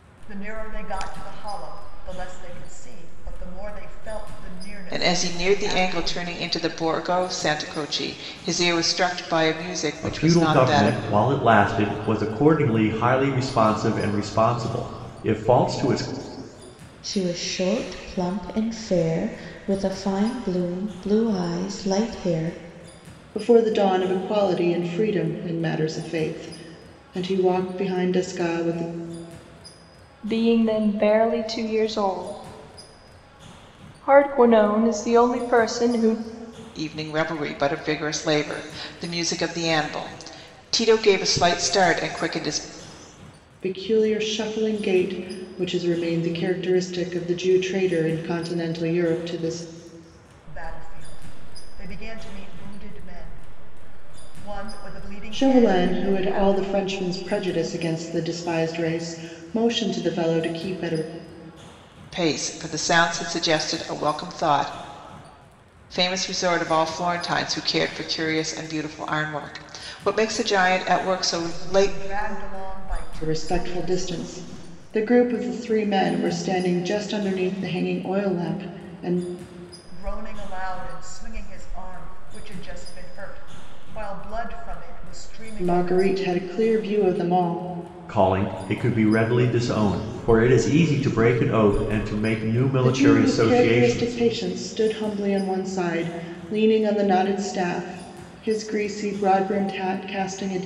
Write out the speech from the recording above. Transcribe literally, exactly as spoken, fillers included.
The nearer they got to the hollow, the less they could see, but the more they felt the nearness. And as he neared the angle turning into the Borgo Santa Croce, his ear was struck by a music which was not that of... while it lasted, was accordingly highly responsive and responsible. If false to its... She was short, plump, and fair, with a fine bloom, blue eyes, light hair. Before the dawn of equality and freedom in matters of faith, and he walked behind Desgas with the... Being then barely two years old. Hardquanonne is the only person who... Evening revelry, but a vigorous labor, the music of the anvil. Tito gave a slight start and quickened his... peculiar shuffling gait, which has remained the characteristic of the Jew trader in continental Europe to this battlefield. They began to meet wounded men. One with a bleeding... Chauvelin, who had all the Frenchman's prejudice against the despised race, motioned to the fellow to keep at a pace, for the sounds had suggested a welcome thought. Famous resort of all Florentines who cared for curious and beautiful ironwork. What makes the giant at work so late? Dragged along by a respectful distance. The group of the three men were standing just underneath the hanging oil lamp, and groaning aloud and swinging his arm, which had just been hurt, while blood from it was streaming. Marguerite had a clear view of them all. Calling, it could be readily disowned, for it is easy to break an oath and to make new military associations. The Jew with characteristic patience stood humbly on one side, leaning on the knotted staff, his greasy, broad-brimmed hat casting a